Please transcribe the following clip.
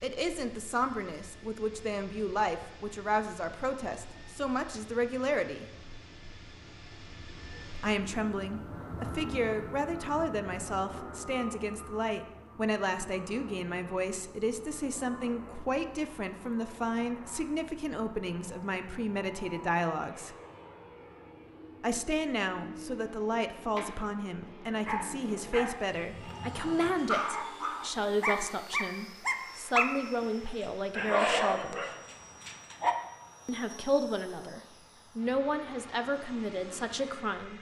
It isn't the somberness with which they imbue life which arouses our protest, so much as the regularity. I am trembling. A figure, rather taller than myself, stands against the light. When at last I do gain my voice, it is to say something quite different from the fine, significant openings of my premeditated dialogues. I stand now so that the light falls upon him, and I can see his face better. "I command it!" shouted Rostopchín, suddenly growing pale like an arrow shot. "And have killed one another. No one has ever committed such a crime